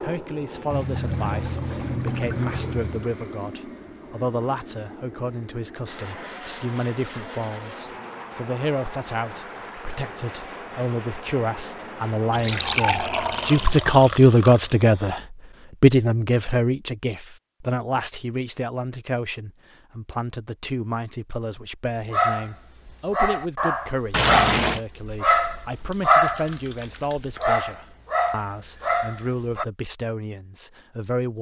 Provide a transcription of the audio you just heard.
Hercules followed this advice and became master of the river god, although the latter, according to his custom, assumed many different forms. So the hero set out, protected only with cuirass and a lion's skin. Jupiter called the other gods together, bidding them give her each a gift. Then at last he reached the Atlantic Ocean and planted the 2 mighty pillars which bear his name. "Open it with good courage," said Hercules. "I promise to defend you against all displeasure." Mars, and ruler of the Bistonians, a very